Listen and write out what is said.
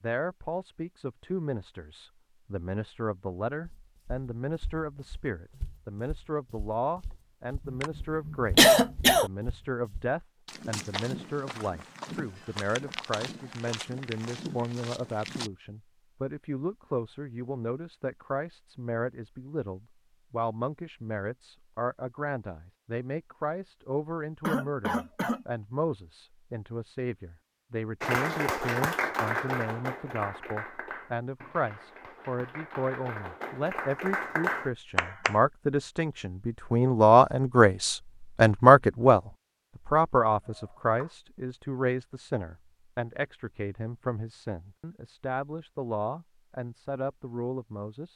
There Paul speaks of two ministers, the minister of the letter and the minister of the Spirit, the minister of the law and the minister of grace, the minister of death and the minister of life. True, the merit of Christ is mentioned in this formula of absolution, but if you look closer, you will notice that Christ's merit is belittled, while monkish merits are aggrandized. They make Christ over into a murderer, and Moses into a savior. They retain the appearance and the name of the gospel, and of Christ, for a decoy only. Let every true Christian mark the distinction between law and grace, and mark it well. The proper office of Christ is to raise the sinner, and extricate him from his sin. Establish the law, and set up the rule of Moses,